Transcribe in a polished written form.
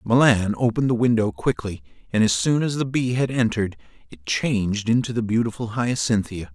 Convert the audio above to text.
Milan opened the window quickly, and as soon as the bee had entered, it changed into the beautiful Hyacinthia.